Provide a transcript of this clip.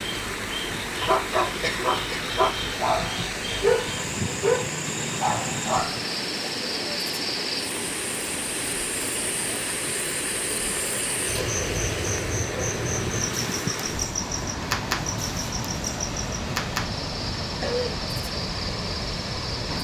(no speech)